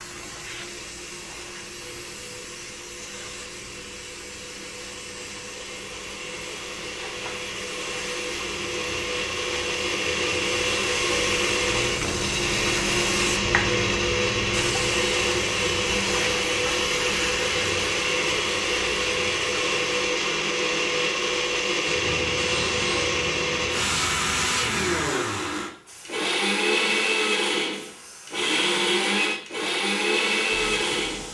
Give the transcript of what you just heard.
(no speech)